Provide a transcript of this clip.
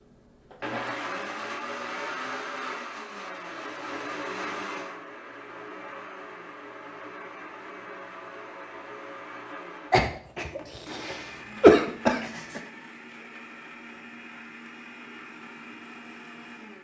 (no speech)